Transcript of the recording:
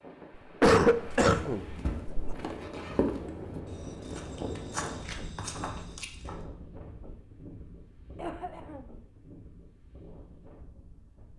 (no speech)